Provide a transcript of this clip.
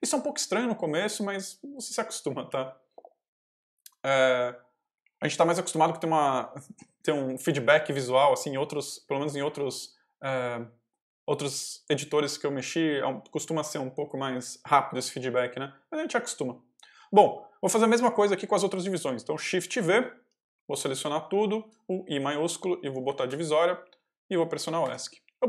Isso é um pouco estranho no começo, mas você se acostuma, tá? A gente está mais acostumado com ter um feedback visual, assim, pelo menos em outros editores que eu mexi, costuma ser um pouco mais rápido esse feedback, né? Mas a gente acostuma. Bom, vou fazer a mesma coisa aqui com as outras divisões. Então, Shift V, vou selecionar tudo, o I maiúsculo, e vou botar a divisória, e vou pressionar o ESC.